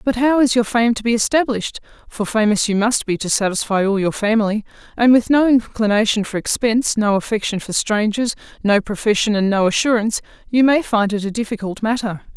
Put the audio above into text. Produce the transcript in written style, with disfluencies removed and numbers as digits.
But how is your fame to be established? For famous you must be to satisfy all your family, and with no inclination for expense, no affection for strangers, no profession and no assurance, you may find it a difficult matter.